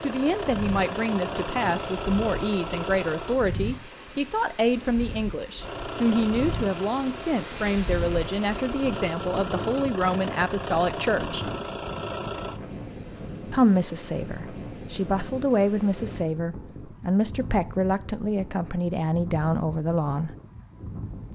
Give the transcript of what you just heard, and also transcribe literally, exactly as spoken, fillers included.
To the end that he might bring this to pass with the more ease and greater authority, he sought aid from the English, whom he knew to have long since framed their religion after the example of the Holy Roman Apostolic Church. "Come, Missus Savor." She bustled away with Missus Savor, and Mister Peck reluctantly accompanied Annie down over the lawn.